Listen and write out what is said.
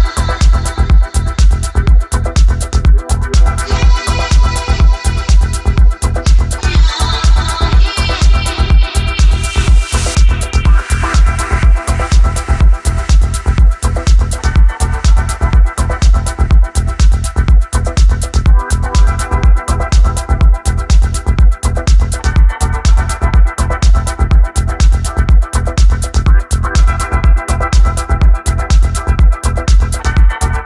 (no speech)